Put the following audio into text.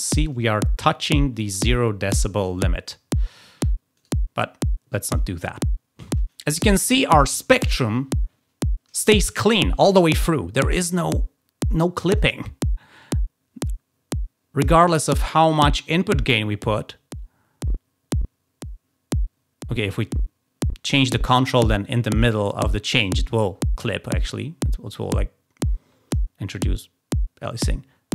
See, we are touching the 0 decibel limit. But let's not do that. As you can see, our spectrum stays clean all the way through. There is no clipping. Regardless of how much input gain we put. Okay, if we change the control, then in the middle of the change, it will clip actually. It will like introduce aliasing.